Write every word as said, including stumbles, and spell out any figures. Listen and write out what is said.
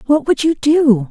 What would you do?